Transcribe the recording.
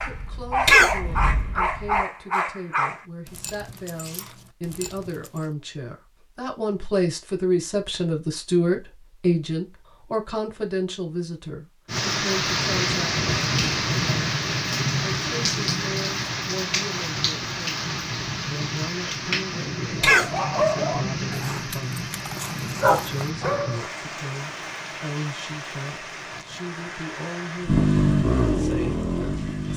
closed the door and came up to the table, where he sat down in the other armchair. That one placed for the reception of the steward, agent, or confidential visitor who came to transact business. And Tracy's hands more vehemently and she thought she would be all her life saying